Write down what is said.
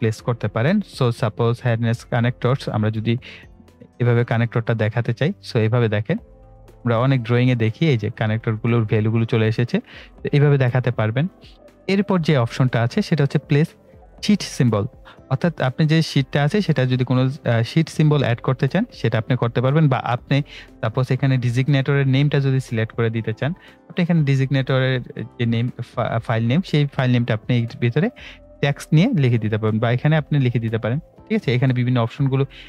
Place করতে পারেন। So suppose harness connectors আমরা যদি এভাবে কানেক্টরটা দেখাতে চাই, সো এইভাবে দেখেন আমরা অনেক ড্রয়িং এ দেখি এই যে কানেক্টরগুলোর ভ্যালুগুলো চলে এসেছে, তো এইভাবে দেখাতে পারবেন। এরপর যে অপশনটা আছে সেটা হচ্ছে প্লেস শিট সিম্বল, অর্থাৎ আপনি যে শিটটা আছে সেটা যদি কোনো শিট সিম্বল অ্যাড করতে চান সেটা আপনি করতে পারবেন, বা আপনি সাপোজ এখানে ডিজিগনেটরের নেমটা যদি সিলেক্ট করে দিতে চান, আপনি এখানে ডিজিগনেটরের যে নেম ফাইল নেম সেই ফাইল নেমটা আপনি এর ভিতরে টেক্সট নিয়ে লিখে দিতে পারেন, বা এখানে আপনি লিখে দিতে পারেন। ঠিক আছে, এখানে বিভিন্ন অপশনগুলো